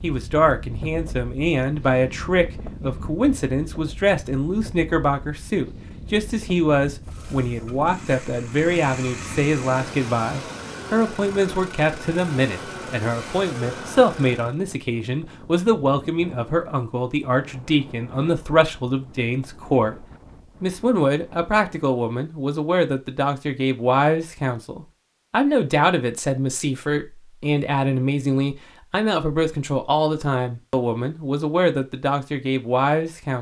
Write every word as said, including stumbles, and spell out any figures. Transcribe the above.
He was dark and handsome and, by a trick of coincidence, was dressed in loose knickerbocker suit, just as he was when he had walked up that very avenue to say his last goodbye. Her appointments were kept to the minute, and her appointment, self-made on this occasion, was the welcoming of her uncle, the Archdeacon, on the threshold of Dane's Court. Miss Winwood, a practical woman, was aware that the doctor gave wise counsel. "I've no doubt of it," said Miss Seyffert, and added amazingly, "I'm out for birth control all the time." The woman was aware that the doctor gave wise counsel.